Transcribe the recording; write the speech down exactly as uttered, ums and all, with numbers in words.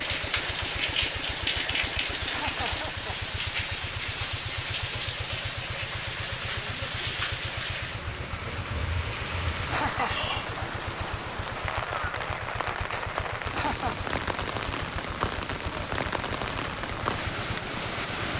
(no speech)